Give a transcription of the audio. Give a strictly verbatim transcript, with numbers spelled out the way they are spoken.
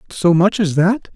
So much as that?